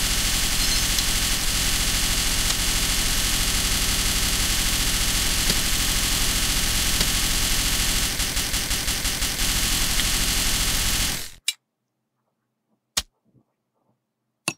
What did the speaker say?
(no speech)